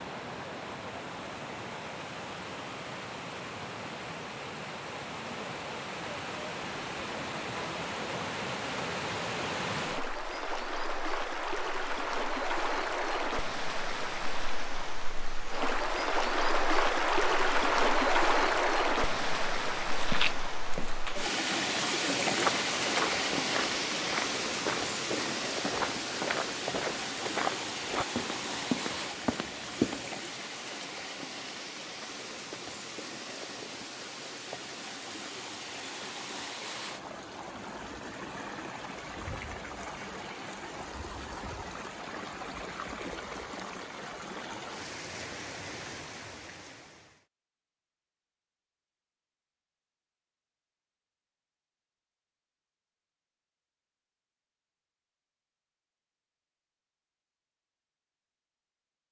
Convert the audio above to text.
(no speech)